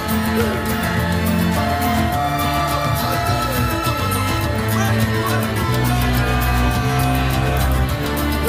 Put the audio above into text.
(no speech)